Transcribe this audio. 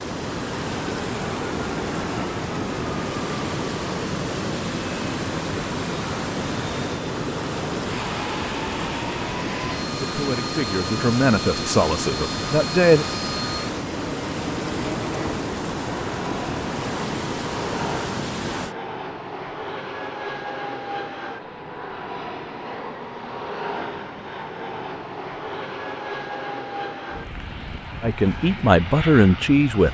Poetic figures which are manifest solecism. That day... I can eat my butter and cheese with